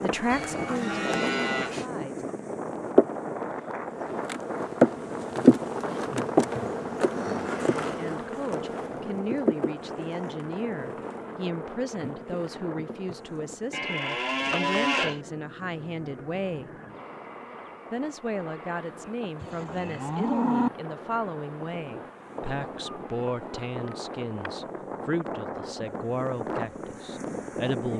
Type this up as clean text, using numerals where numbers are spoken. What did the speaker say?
The tracks point to both sides. And Coach can nearly reach the engineer. He imprisoned those who refused to assist him and ran things in a high-handed way. Venezuela got its name from Venice, Italy, in the following way. Pax bore tan skins, fruit of the saguaro cactus, edible